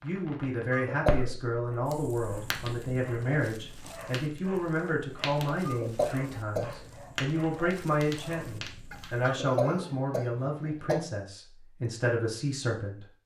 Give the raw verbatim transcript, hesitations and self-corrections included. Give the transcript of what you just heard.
You will be the very happiest girl in all the world on the day of your marriage, and if you will remember to call my name three times, then you will break my enchantment, and I shall once more be a lovely princess instead of a sea serpent.